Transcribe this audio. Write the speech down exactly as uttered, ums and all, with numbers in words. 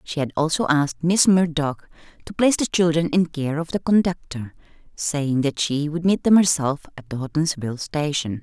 She had also asked Miss Murdoch to place the children in care of the conductor, saying that she would meet them herself at the Houghtonsville station.